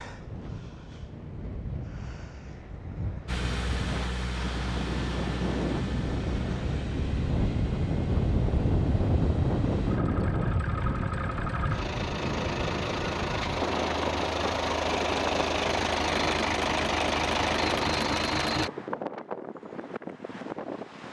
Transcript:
(no speech)